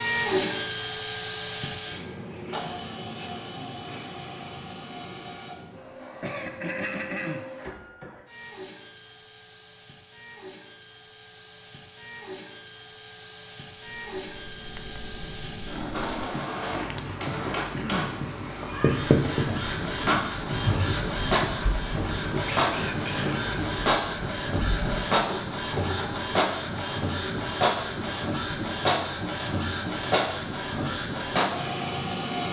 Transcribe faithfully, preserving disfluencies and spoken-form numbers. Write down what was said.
(no speech)